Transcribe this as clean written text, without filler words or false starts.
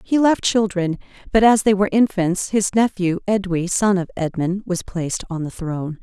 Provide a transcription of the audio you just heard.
He left children, but as they were infants, his nephew Edwy, son of Edmund, was placed on the throne.